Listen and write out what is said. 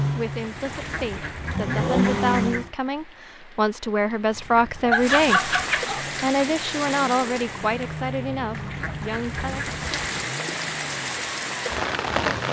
with implicit faith that the 100,000th coming wants to wear her best frocks every day. And as if she were not already quite excited enough, young Kenneth